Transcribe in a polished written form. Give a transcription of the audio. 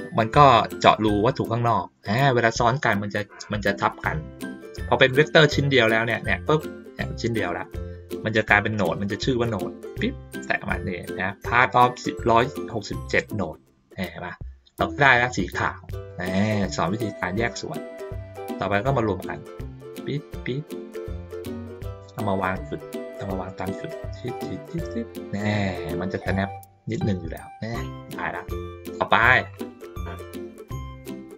มันก็เจาะรูวัตถุข้างนอกเวลาซ้อนกันมันจะทับกันพอเป็นเวกเตอร์ชิ้นเดียวแล้วเนี่ยปุ๊บชิ้นเดียวแล้วมันจะกลายเป็นโหนดมันจะชื่อว่าโหนดปิ๊บแตะมาเนี่ยนะ part of 167 โหนดเห็นปะเราได้แล้วสีขาวสอนวิธีการแยกส่วนต่อไปก็มารวมกันปิ๊บเอามาวางจุดตามจุดชิดมันจะsnapนิดนึงอยู่แล้วได้แล้วต่อไป